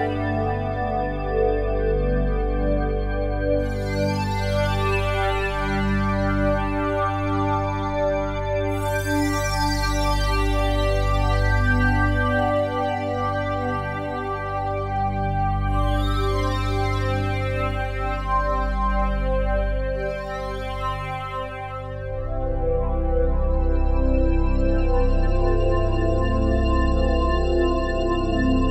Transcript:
(no speech)